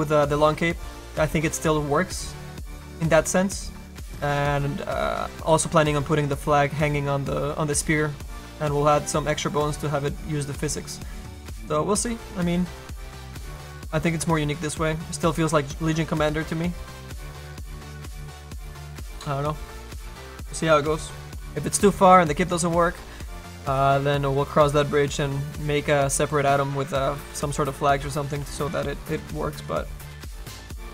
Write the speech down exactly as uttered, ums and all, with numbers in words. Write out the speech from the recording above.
with uh, the long cape. I think it still works in that sense. And uh, also planning on putting the flag hanging on the on the spear, and we'll add some extra bones to have it use the physics. So we'll see. I mean, I think it's more unique this way. It still feels like Legion Commander to me. I don't know. We'll see how it goes. If it's too far and the kit doesn't work, uh, then we'll cross that bridge and make a separate atom with uh, some sort of flags or something so that it, it works. But